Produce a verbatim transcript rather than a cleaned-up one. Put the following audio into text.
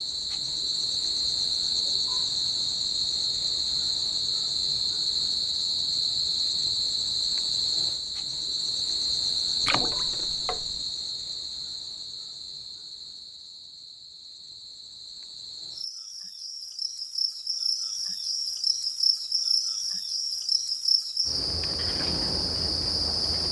(no speech)